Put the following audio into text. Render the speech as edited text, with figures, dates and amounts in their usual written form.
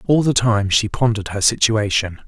All the time she pondered her situation.